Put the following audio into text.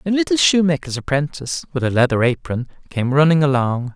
A little shoemaker's apprentice, with a leather apron, came running along.